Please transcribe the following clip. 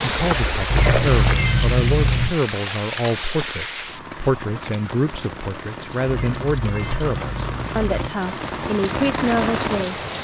Recall the text in Arabic, but our Lord's parables are all portraits and groups of portraits rather than ordinary parables. Understand that path in a quick, nervous way.